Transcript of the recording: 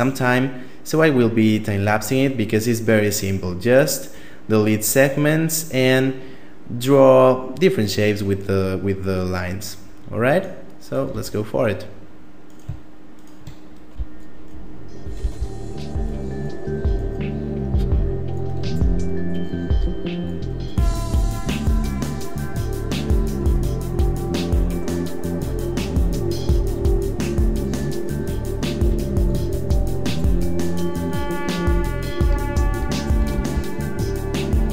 some time, so I will be time-lapsing it because it's very simple. Just delete segments and draw different shapes with the lines. Alright, so let's go for it.